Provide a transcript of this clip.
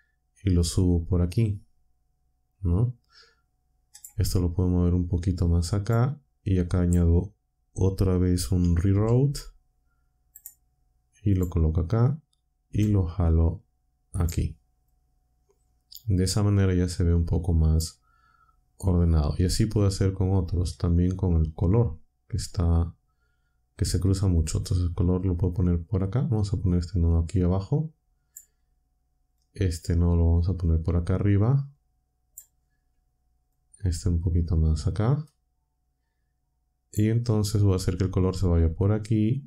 y lo subo por aquí, ¿no? Esto lo puedo mover un poquito más acá y acá añado otra vez un reroute y lo coloco acá y lo jalo aquí. De esa manera ya se ve un poco más ordenado, y así puedo hacer con otros, también con el color que se cruza mucho. Entonces el color lo puedo poner por acá. Vamos a poner este nodo aquí abajo, este nodo lo vamos a poner por acá arriba, este un poquito más acá, y entonces voy a hacer que el color se vaya por aquí